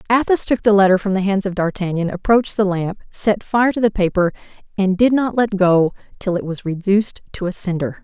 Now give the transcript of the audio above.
Athos took the letter from the hands of D'Artagnan, approached the lamp, set fire to the paper, and did not let go till it was reduced to a cinder.